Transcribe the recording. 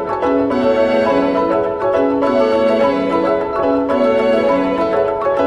(no speech)